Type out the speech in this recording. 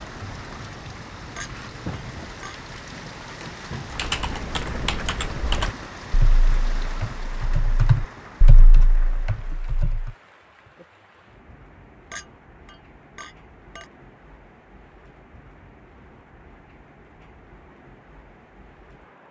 (no speech)